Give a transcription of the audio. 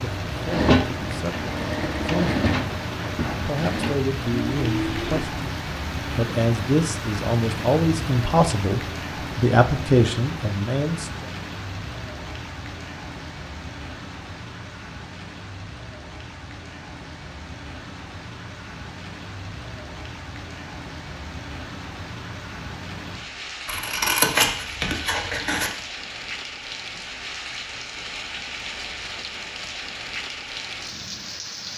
Perhaps they would be removed. But as this is almost always impossible, the application of man's